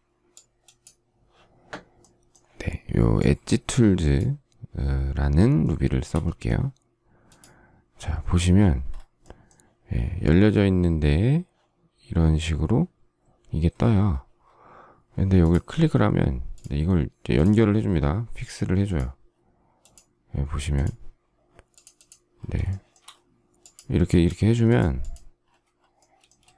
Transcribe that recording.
네, 요 엣지 툴즈 라는 루비를 써볼게요. 자, 보시면 열려져 있는데 이런 식으로 이게 떠요. 근데 여기를 클릭을 하면 이걸 이제 연결을 해줍니다. 픽스를 해줘요. 보시면 이렇게 해주면